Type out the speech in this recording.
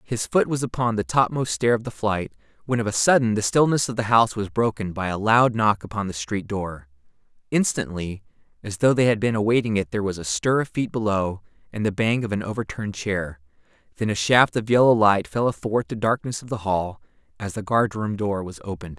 His foot was upon the topmost stair of the flight, when of a sudden the stillness of the house was broken by a loud knock upon the street door. Instantly, as though they had been awaiting it, there was a stir of feet below and the bang of an overturned chair. Then a shaft of yellow light fell athwart the darkness of the hall as the guard-room door was opened.